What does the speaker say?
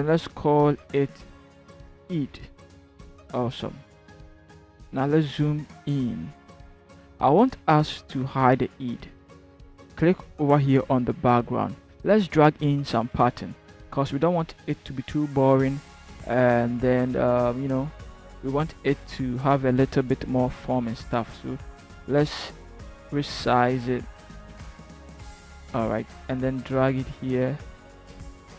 let's call it Eid. Awesome. Now let's zoom in. I want us to hide the Eid. Click over here on the background. Let's drag in some pattern because we don't want it to be too boring, and then you know, we want it to have a little bit more form and stuff. So let's resize it. Alright, and then drag it here